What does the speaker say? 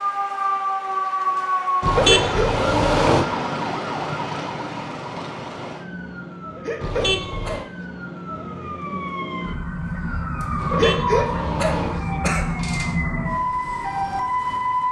(no speech)